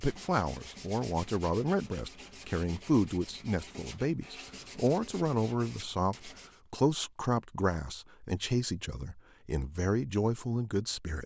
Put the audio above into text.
pick flowers, or watch a robin redbreast carrying food to its nest full of babies, or to run over the soft, close-cropped grass and chase each other in very joyful and good spirits.